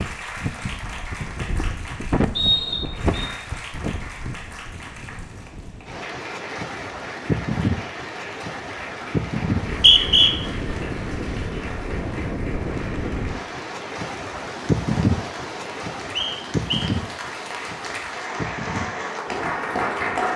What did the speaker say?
(no speech)